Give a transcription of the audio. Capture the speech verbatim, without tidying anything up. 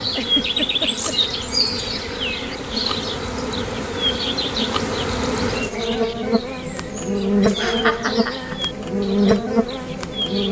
(no speech)